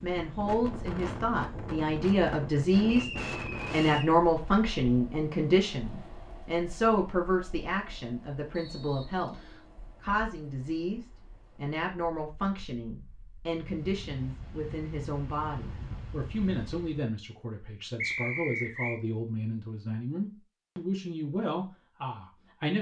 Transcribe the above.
Man holds in his thought the idea of disease and abnormal functioning and condition, and so perverts the action of the principle of health, causing disease and abnormal functioning and conditions within his own body. For a few minutes, only then, Mr. Quarter-Page, said Spargo as they followed the old man into his dining room. Wishing you well.